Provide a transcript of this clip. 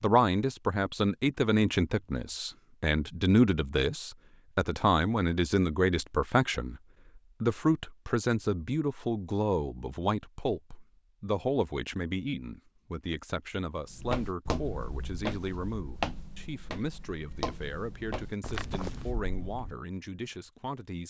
The rind is perhaps 1/8 of an inch in thickness, and denuded of this, at the time when it is in the greatest perfection, the fruit presents a beautiful globe of white pulp, the whole of which may be eaten, with the exception of a slender core which is easily removed. The chief mystery of the affair appeared to consist in pouring water in judicious quantities